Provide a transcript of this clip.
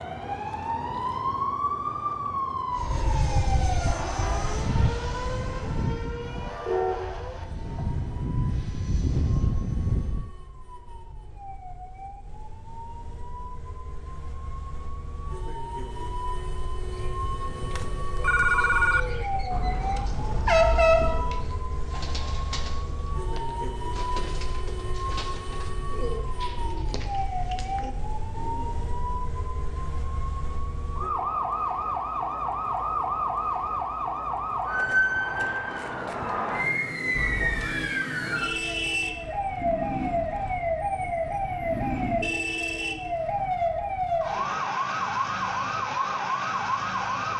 (no speech)